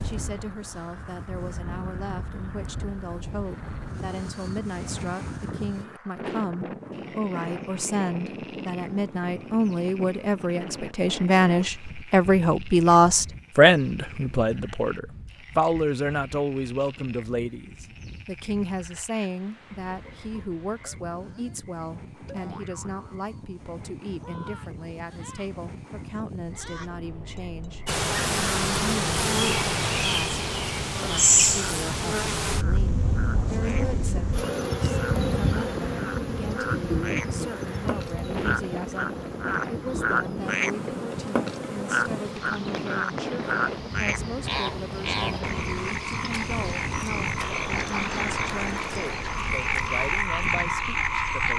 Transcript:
She said to herself that there was an hour left in which to indulge hope, that until midnight struck, the king might come, or write, or send, that at midnight only would every expectation vanish, every hope be lost. "Friend," replied the porter, "fowlers are not always welcomed of ladies." The king has a saying that he who works well eats well, and he does not like people to eat indifferently at his table. Her countenance did not even change. "Very good," said the began to be a certain well-bred enthusiasm. It was then that Louis XIV, instead of becoming gay and cheerful, as most good livers had been due, became dull, melancholy, and taciturn. Both in writing and by speech, but the